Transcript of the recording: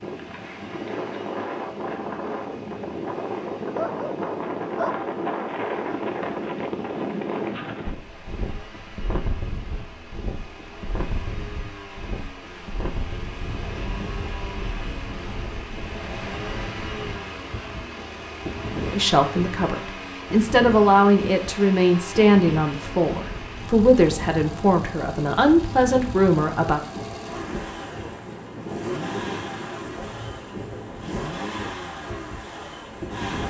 A shelf in the cupboard, instead of allowing it to remain standing on the floor, for Withers had informed her of an unpleasant rumor about